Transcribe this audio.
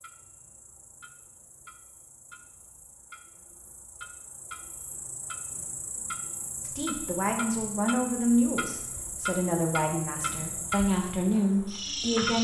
"Deep, the wagons will run over the mules," said another wagon master. By afternoon, he again